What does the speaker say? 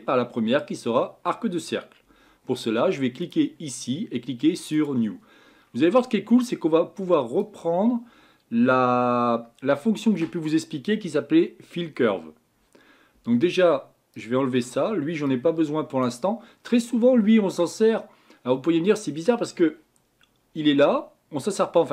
par la première qui sera arc de cercle. Pour cela, je vais cliquer ici et cliquer sur New. Vous allez voir, ce qui est cool, c'est qu'on va pouvoir reprendre la fonction que j'ai pu vous expliquer qui s'appelait Fill Curve. Donc déjà, je vais enlever ça. Lui, j'en ai pas besoin pour l'instant. Très souvent, lui, on s'en sert. Alors vous pourriez me dire, c'est bizarre parce que il est là, on ne s'en sert pas en fait.